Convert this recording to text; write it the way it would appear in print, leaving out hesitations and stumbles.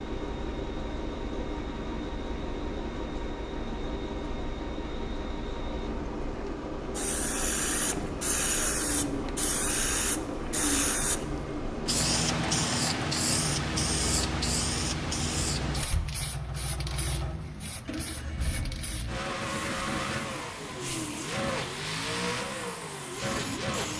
(no speech)